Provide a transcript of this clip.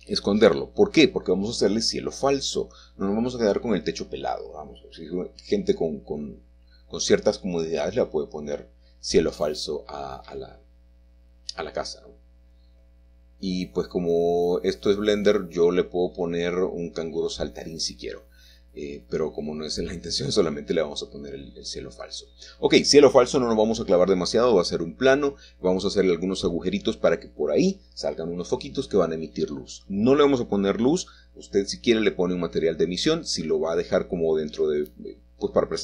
esconderlo. ¿Por qué? Porque vamos a hacerle cielo falso. No nos vamos a quedar con el techo pelado. Vamos, gente con ciertas comodidades la puede poner cielo falso a la casa, ¿no? Y pues como esto es Blender, yo le puedo poner un canguro saltarín si quiero. Pero como no es en la intención, solamente le vamos a poner el cielo falso. Ok, cielo falso no nos vamos a clavar demasiado, va a ser un plano. Vamos a hacerle algunos agujeritos para que por ahí salgan unos foquitos que van a emitir luz. No le vamos a poner luz. Usted si quiere le pone un material de emisión. Si lo va a dejar como dentro de, pues para presentar